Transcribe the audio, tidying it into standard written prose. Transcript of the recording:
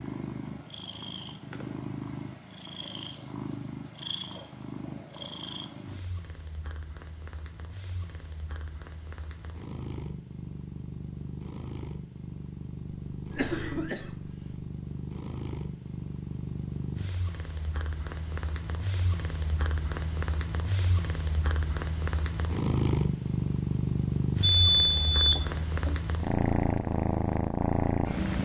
(no speech)